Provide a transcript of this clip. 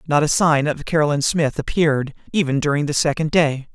Not a sign of Carolyn Smith appeared, even during the second day.